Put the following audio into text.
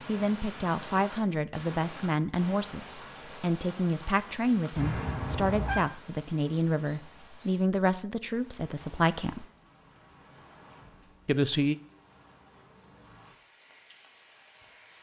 He then picked out 500 of the best men and horses, and taking his pack train with him, started south for the Canadian River, leaving the rest of the troops at the supply camp.